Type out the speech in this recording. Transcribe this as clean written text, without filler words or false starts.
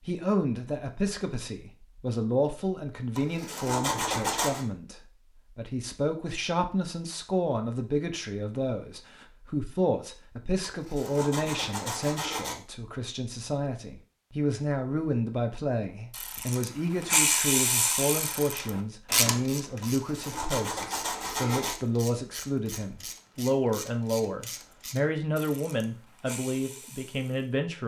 He owned that episcopacy was a lawful and convenient form of church government, but he spoke with sharpness and scorn of the bigotry of those who thought episcopal ordination essential to a Christian society. He was now ruined by play, and was eager to retrieve his fallen fortunes by means of lucrative posts from which the laws excluded him. Lower and lower. Married another woman, I believe, became an adventurer